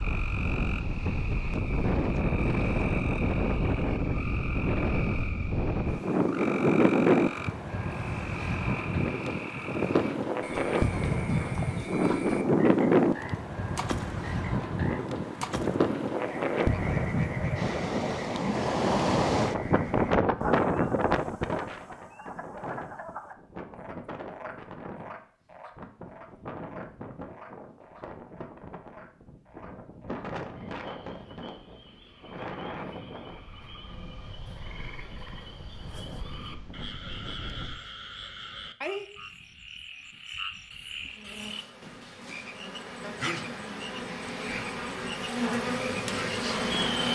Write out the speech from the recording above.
(no speech)